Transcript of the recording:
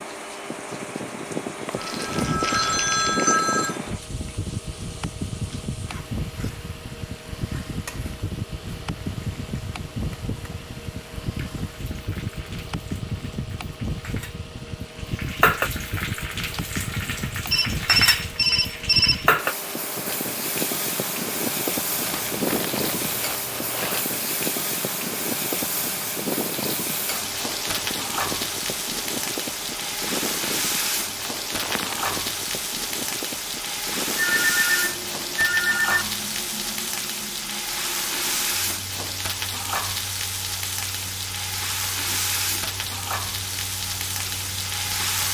(no speech)